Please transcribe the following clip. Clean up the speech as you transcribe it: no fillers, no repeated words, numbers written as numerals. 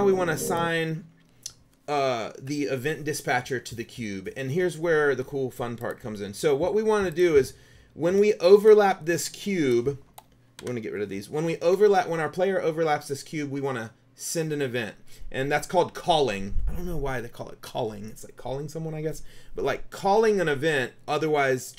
we want to assign the event dispatcher to the cube, and here's where the cool fun part comes in. So what we want to do is when we overlap this cube, we want to get rid of these. When our player overlaps this cube, we want to send an event, and that's called calling. I don't know why they call it calling. It's like calling someone, I guess, but like calling an event, otherwise